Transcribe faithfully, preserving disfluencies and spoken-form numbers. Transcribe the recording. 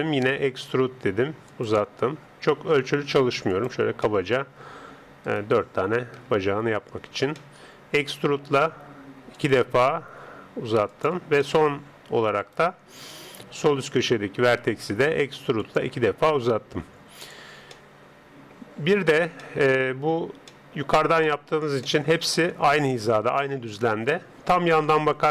Yine extrude dedim, uzattım. Çok ölçülü çalışmıyorum. Şöyle kabaca dört tane bacağını yapmak için. Extrude'la iki defa uzattım ve son olarak da sol üst köşedeki vertex'i de extrude'la iki defa uzattım. Bir de e, bu yukarıdan yaptığınız için hepsi aynı hizada, aynı düzlemde. Tam yandan bakar